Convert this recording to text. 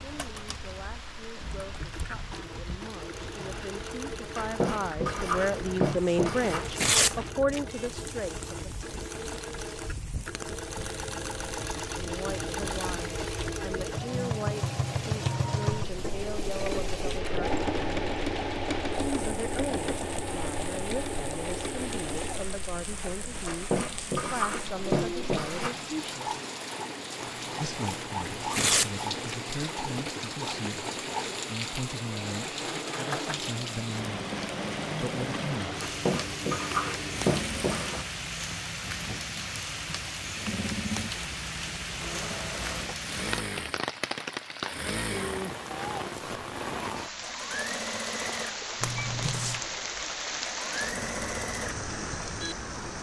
The last year's growth is cut back in March to within 2 to 5 eyes from where it leaves the main branch, according to the strength of the white of the wire, and the clear white, pink, orange, and pale yellow of the double branch. These are the earliest of the flower, and with them it is convenient from the garden point of view to class some of the desirable species. This might be is the third time people see it on the point of my lamp ever since I have been alive. But what it means?